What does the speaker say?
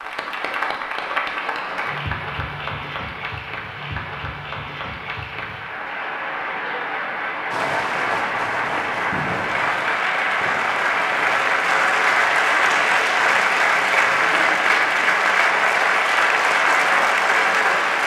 (no speech)